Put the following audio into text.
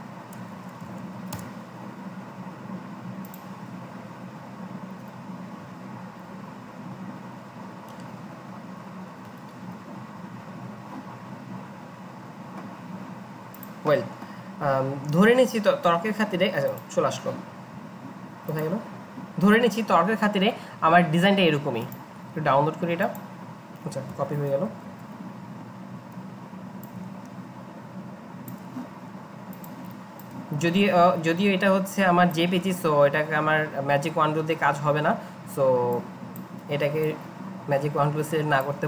well ধরে নিচ্ছি তর্কের খাতিরে চলে আসলো কোথায় গেল ধরে নিচ্ছি তর্কের খাতিরে আমার ডিজাইনটা এরকমই একটু ডাউনলোড করি এটা আচ্ছা কপি হয়ে গেল যদিও এটা হচ্ছে আমার জেপিজি সো এটাকে আমার ম্যাজিক ওয়ান টুল দিয়ে কাজ হবে না সো এটাকে ম্যাজিক ওয়ান টুল সেট না করতে